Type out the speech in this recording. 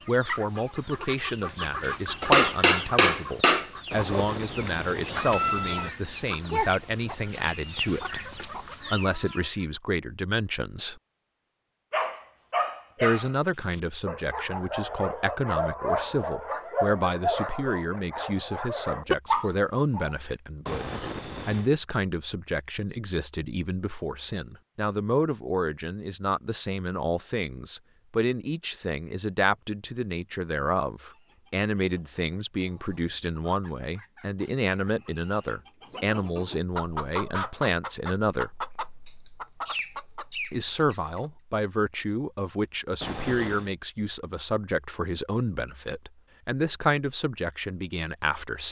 Wherefore multiplication of matter is quite unintelligible, as long as the matter itself remains the same without anything added to it, unless it receives greater dimensions. There is another kind of subjection which is called economic or civil, whereby the superior makes use of his subjects for their own benefit and good, and this kind of subjection existed even before sin. Now the mode of origin is not the same in all things, but in each thing is adapted to the nature thereof, animated things being produced in one way, and inanimate in another, animals in one way, and plants in another. Is servile, by virtue of which a superior makes use of a subject for his own benefit, and this kind of subjection began after sin.